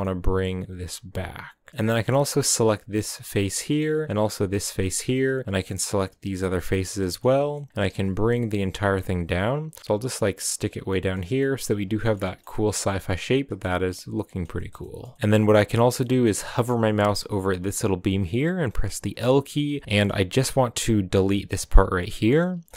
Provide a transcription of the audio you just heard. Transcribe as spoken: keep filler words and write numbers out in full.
want to bring this back. And then I can also select this face here and also this face here, and I can select these other faces as well, and I can bring the entire thing down. So I'll just like stick it way down here so that we do have that cool sci-fi shape, but that is looking pretty cool. And then what I can also do is hover my mouse over this little beam here and press the L key, and I just want to delete this part right here.